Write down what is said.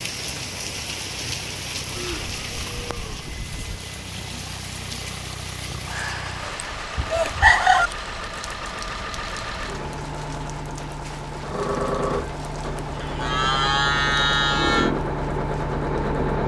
(no speech)